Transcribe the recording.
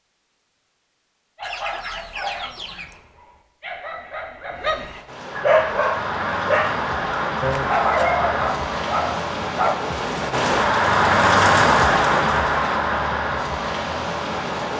(no speech)